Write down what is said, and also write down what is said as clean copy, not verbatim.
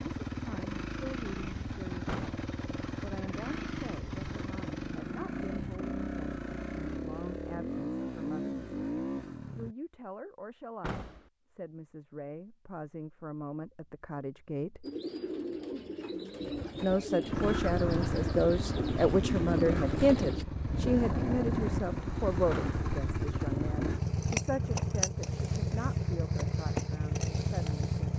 This is time still waiting to show your face, but I am bound to say that her mind had not been wholly intent on the long absence of her mother. "Will you tell her, or shall I?" said Mrs. Ray, pausing for a moment at the cottage gate. No such foreshadowings as those at which her mother had hinted. She had committed herself to foreboding against this young man to such extent that she could not feel her thoughts round suddenly to